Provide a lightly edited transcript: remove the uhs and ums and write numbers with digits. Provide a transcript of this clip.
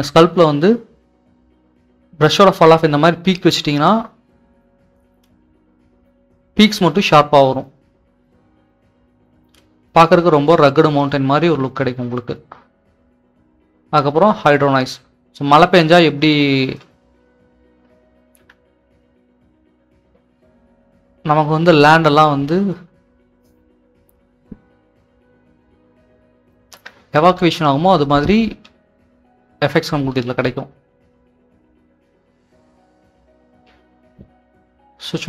ஸ்கல்ப்பில் வந்து ப்ரஷோட fall of இந்த மாதிரி பீக் வச்சிட்டிங்கன்னா பீக்ஸ் மட்டும் ஷார்ப்பாக வரும். பார்க்குறதுக்கு ரொம்ப ரக்கடு மவுண்டன் மாதிரி ஒரு லுக் கிடைக்கும் உங்களுக்கு. அதுக்கப்புறம் ஹைட்ரோனைஸ். ஸோ மழை பெஞ்சா எப்படி நமக்கு வந்து லேண்டெல்லாம் வந்து எவாக்குவேஷன் ஆகுமோ அது மாதிரி எஃபெக்ட்ஸ் நம்மளுக்கு இதில் கிடைக்கும்.